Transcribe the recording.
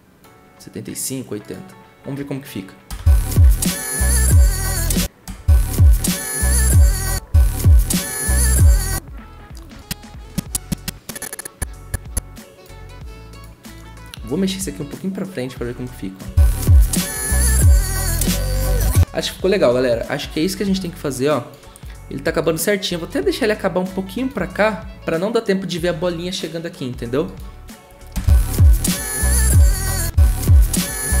75, 80. Vamos ver como que fica. Vou mexer isso aqui um pouquinho pra frente pra ver como que fica. Acho que ficou legal, galera. Acho que é isso que a gente tem que fazer, ó. Ele tá acabando certinho. Vou até deixar ele acabar um pouquinho pra cá, pra não dar tempo de ver a bolinha chegando aqui, entendeu?